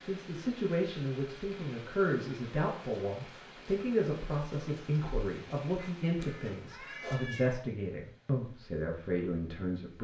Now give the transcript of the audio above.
Since the situation in which thinking occurs is a doubtful one, thinking is a process of inquiry, of looking into things, of investigating. Said Alfredo in tones of